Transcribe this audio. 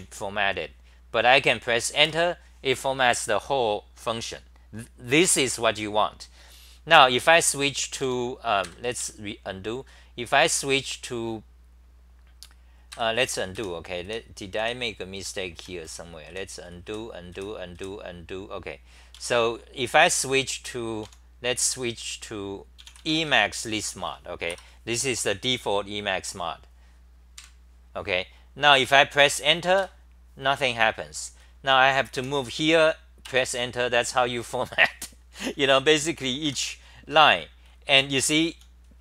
formatted. But I can press enter, it formats the whole function. This is what you want. Now if I switch to let's undo. If I switch to let's undo. Okay, did I make a mistake here somewhere? Let's undo. Okay, so if I switch to, let's switch to Emacs list mod. Okay, this is the default Emacs mod. Okay, now if I press enter, nothing happens. Now I have to move here, press enter. That's how you format, you know, basically each line. And you see,